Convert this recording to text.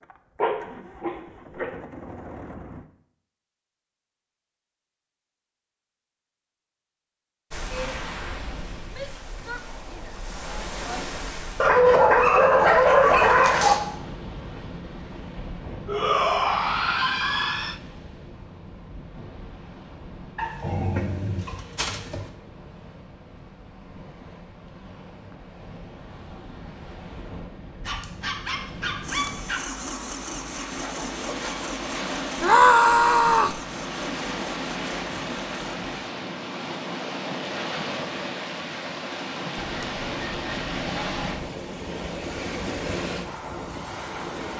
(no speech)